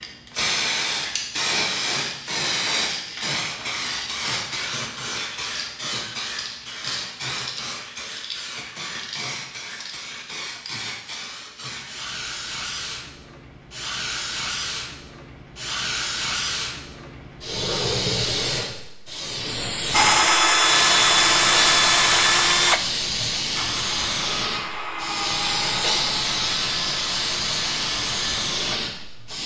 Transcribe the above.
(no speech)